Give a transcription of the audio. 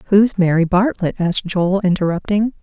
"Who's Mary Bartlett?" asked Joel, interrupting.